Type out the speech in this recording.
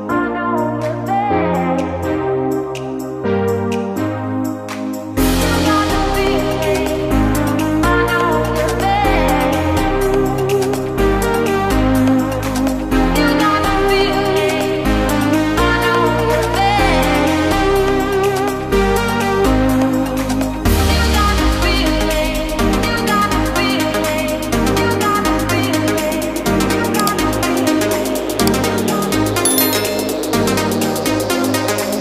(no speech)